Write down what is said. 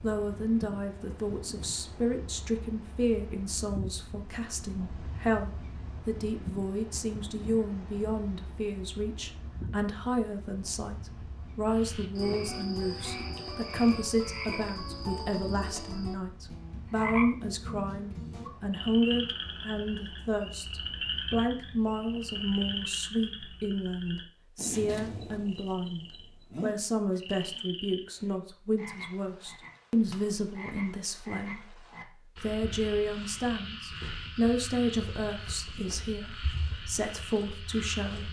Lower than dive the thoughts of spirit-stricken fear in souls forecasting hell. The deep void seems to yawn beyond fear's reach, and higher than sight rise the walls and roofs that compass it about with everlasting night. Barren as crime, and hunger and thirst, blank miles of moor sweep inland, sere and blind, where summer's best rebukes not winter's worst. Seems visible in this flame. There Geryon stands. No stage of earth's is here, set forth to show